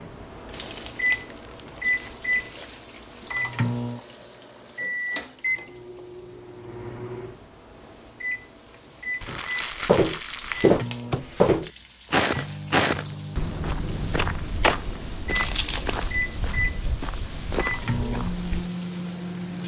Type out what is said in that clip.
(no speech)